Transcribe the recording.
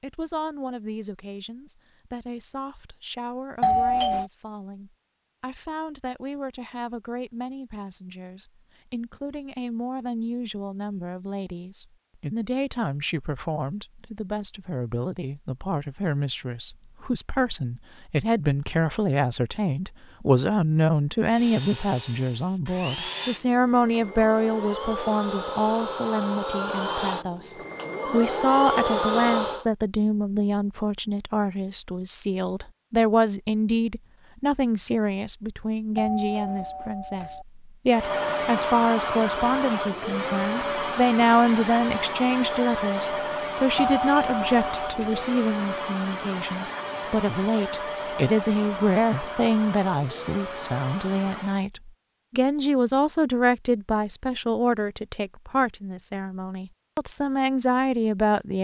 It was on one of these occasions that a soft shower of rain was falling. I found that we were to have a great many passengers, including a more than usual number of ladies. In the daytime she performed, to the best of her ability, the part of her mistress, whose person, it had been carefully ascertained, was unknown to any of the passengers on board. The ceremony of burial was performed with all solemnity and pathos. We saw at a glance that the doom of the unfortunate artist was sealed. There was, indeed, nothing serious between Genji and this princess, yet, as far as correspondence was concerned, they now and then exchanged letters, so she did not object to receiving this communication. But of late, it is a rare thing that I sleep soundly at night. Genji was also directed by special order to take part in the ceremony. He felt some anxiety about the